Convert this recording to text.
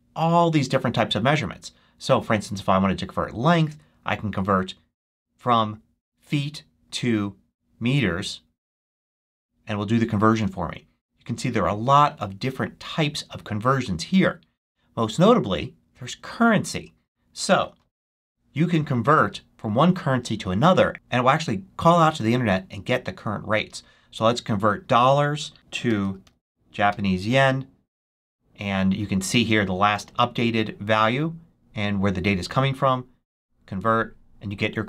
all these different types of measurements. So for instance, if I wanted to convert length, I can convert from feet to meters and it will do the conversion for me. You can see there are a lot of different types of conversions here. Most notably, there's currency. So you can convert from one currency to another and it will actually call out to the internet and get the current rates. So let's convert dollars to Japanese yen. And you can see here the last updated value and where the data is coming from. Convert and you get your